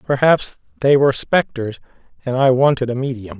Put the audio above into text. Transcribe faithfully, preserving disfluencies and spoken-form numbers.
Perhaps they were specters, and I wanted a medium.